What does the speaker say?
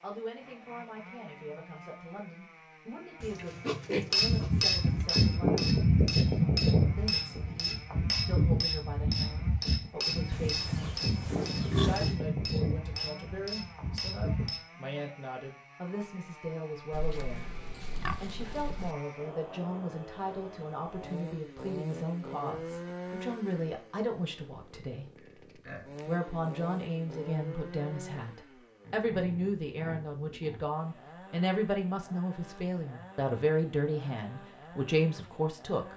I'll do anything for him I can if he ever comes up to London. Wouldn't it be a good thing if Dorothy settled himself in London? A good thing, said he, still holding her by the hand, but with his face kind. "He died the night before we went to Canterbury?" said I. My aunt nodded. Of this Mrs. Dale was well aware, and she felt, moreover, that John was entitled to an opportunity of pleading his own cause. "John, really, I don't wish to walk today." Whereupon John Eames again put down his hat. Everybody knew the errand on which he had gone, and everybody must know of his failure. Out a very dirty hand, which Eames of course took,